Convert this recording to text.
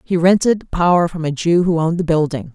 He rented power from a Jew who owned the building.